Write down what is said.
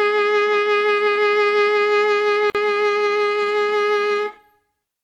(no speech)